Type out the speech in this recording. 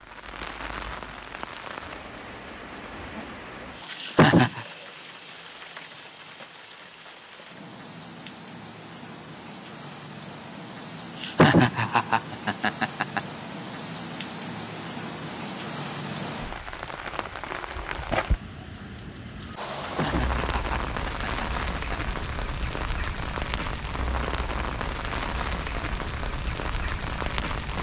(no speech)